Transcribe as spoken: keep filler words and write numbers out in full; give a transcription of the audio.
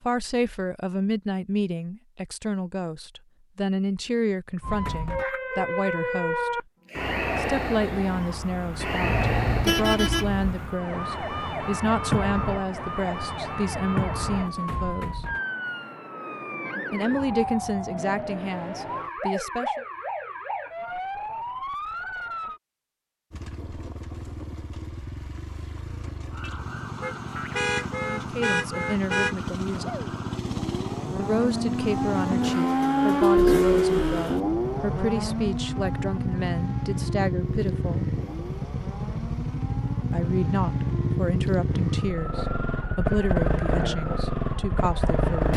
Far safer of a midnight meeting, external ghost, than an interior confronting that whiter host. Step lightly on this narrow spot, the broadest land that grows, is not so ample as the breasts these emerald seams enclose. In Emily Dickinson's exacting hands, the especial cadence of inner rhythmical music. The rose did caper on her cheek, her bodice rose and fell. Her pretty speech, like drunken men, did stagger pitiful. I read not, for interrupting tears, obliterate the etchings, too costly for